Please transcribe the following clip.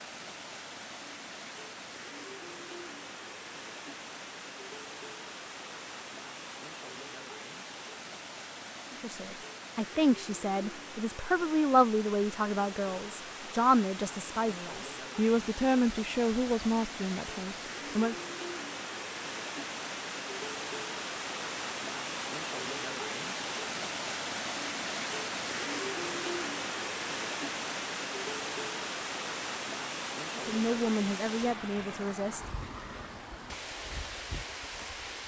I think, she said, it is perfectly lovely the way you talk about girls. John there just despises us. He was determined to show who was master in that house, and went no woman has ever yet been able to resist.